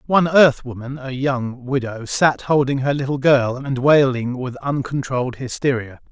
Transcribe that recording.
One Earth woman, a young widow, sat holding her little girl and wailing with uncontrolled hysteria.